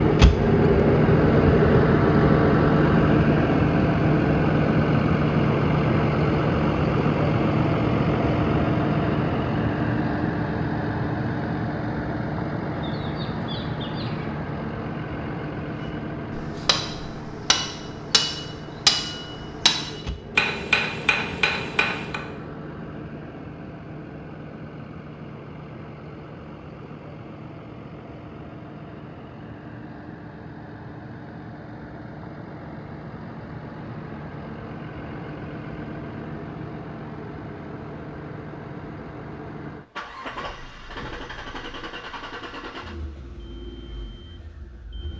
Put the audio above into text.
(no speech)